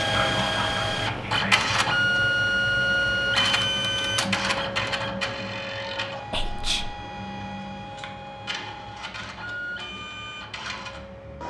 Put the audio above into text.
(no speech)